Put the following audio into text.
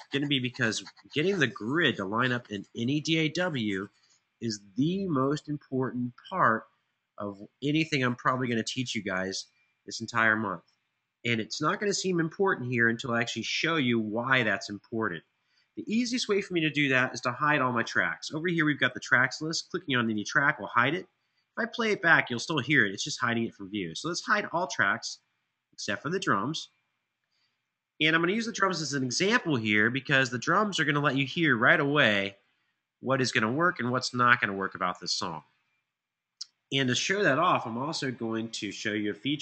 going to be because getting the grid to line up in any DAW is the most important part of anything I'm probably going to teach you guys this entire month. And it's not going to seem important here until I actually show you why that's important. The easiest way for me to do that is to hide all my tracks. Over here we've got the tracks list. Clicking on any track will hide it. If I play it back, you'll still hear it. It's just hiding it from view. So let's hide all tracks except for the drums. And I'm going to use the drums as an example here because the drums are going to let you hear right away what is going to work and what's not going to work about this song. And to show that off, I'm also going to show you a feature